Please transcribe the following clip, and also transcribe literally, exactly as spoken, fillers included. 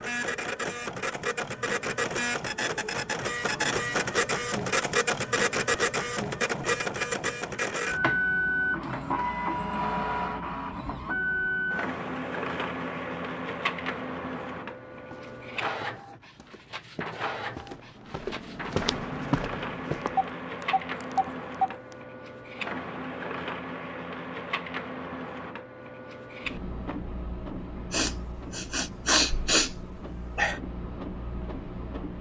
(no speech)